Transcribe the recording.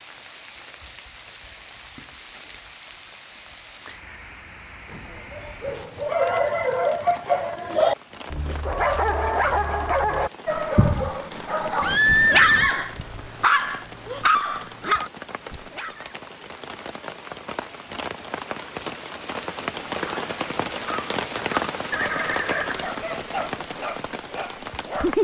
(no speech)